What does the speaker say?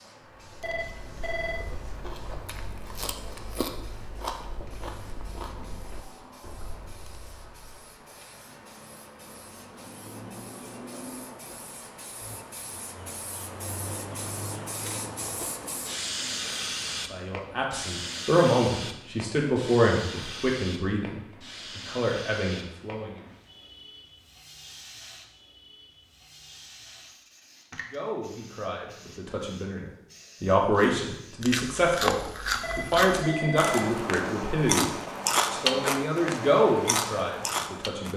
Absent. For a moment, she stood before him with quickened breathing, the color ebbing and flowing. Go, he cried, with a touch of bitterness. The operation, to be successful, required to be conducted with great rapidity. So when the others go, he cried, with a touch of bitterness.